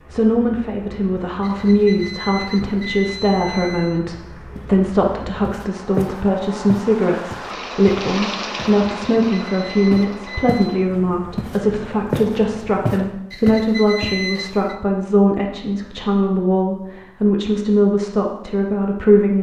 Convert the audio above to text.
Sir Norman favoured him with a half-amused, half-contemptuous stare for a moment, then stopped at a huckster's stall to purchase some cigarettes, lit one, and after smoking for a few minutes, pleasantly remarked, as if the fact had just struck him. The note of luxury was struck by the Zorn etchings which hung on the wall, and which Mr. Milburgh stopped to regard approvingly.